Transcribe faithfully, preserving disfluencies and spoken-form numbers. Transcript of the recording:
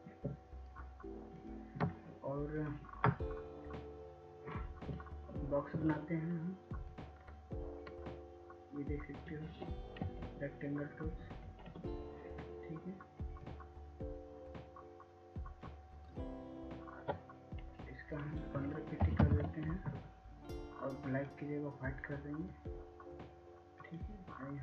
और बॉक्स बनाते हैं हम, ये देख सकते हो रेक्टेंगल टूल्स, ठीक है। इसका हम पंद्रह पेटी कर देते हैं और ब्लैक की जगह व्हाइट कर देंगे, ठीक है।